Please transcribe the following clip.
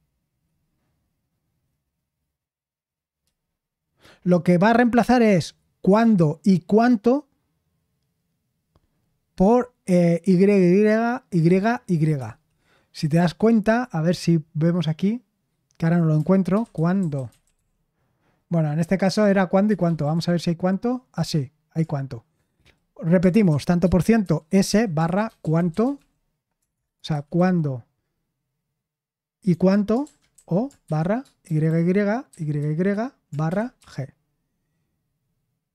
Lo que va a reemplazar es cuándo y cuánto por y. Si te das cuenta, a ver si vemos aquí, que ahora no lo encuentro, cuándo. Bueno, en este caso era cuándo y cuánto. Vamos a ver si hay cuánto. Ah, sí, hay cuánto. Repetimos, tanto por ciento S barra cuánto. O sea, cuándo y cuánto. O barra y barra G.